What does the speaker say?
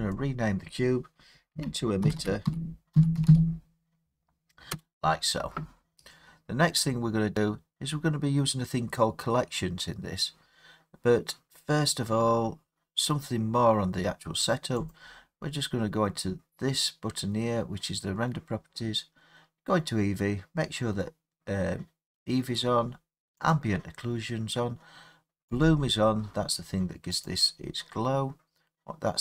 going to rename the cube into emitter like so. The next thing we're going to do is we're going to be using a thing called collections in this, but first of all, something more on the actual setup. We're just going to go into this button here, which is the render properties, go into Eevee, make sure that Eevee's on, ambient occlusion's on, bloom is on, that's the thing that gives this its glow. That's